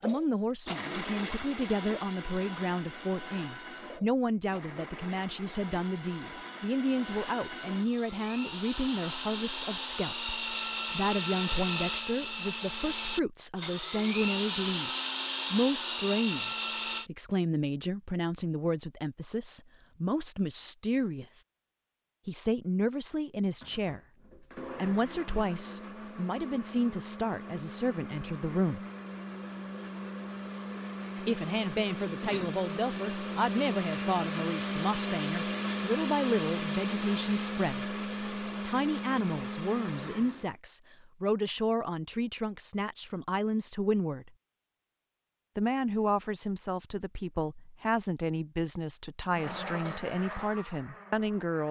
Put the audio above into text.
among the horsemen who came quickly together on the parade ground of Fort Inge. No one doubted that the Comanches had done the deed. The Indians were out and near at hand reaping their harvest of scalps. That of young Poindexter was the first fruits of their sanguinary glee. "Most strange!" exclaimed the Major, pronouncing the words with emphasis. "Most mysterious!" He sate nervously in his chair, and once or twice might have been seen to start as a servant entered the room. "If it hadn't been for the tale of Old Duffer, I'd never have thought of Maurice the Mustanger." Little by little, vegetation spread. Tiny animals, worms, insects, rode ashore on tree trunks snatched from islands to windward. The man who offers himself to the people hasn't any business to tie a string to any part of him. Cunning girl.